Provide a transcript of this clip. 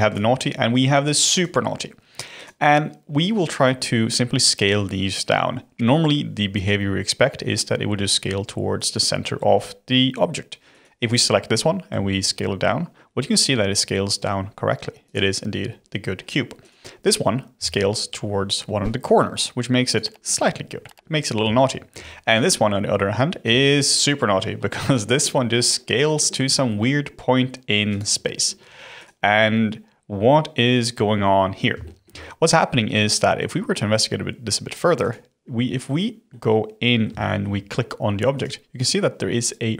have the naughty and we have the super naughty. And we will try to simply scale these down. Normally, the behavior we expect is that it would just scale towards the center of the object. If we select this one and we scale it down, what you can see that it scales down correctly. It is indeed the good cube. This one scales towards one of the corners, which makes it slightly good. It makes it a little naughty. And this one, on the other hand, is super naughty because this one just scales to some weird point in space. And what is going on here? What's happening is that if we were to investigate this a bit further, if we go in and we click on the object, you can see that there is a